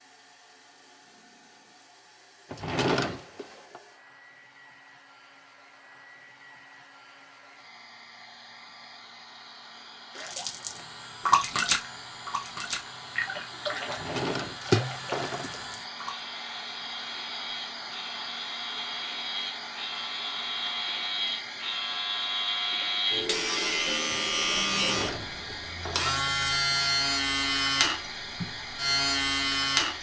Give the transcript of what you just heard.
(no speech)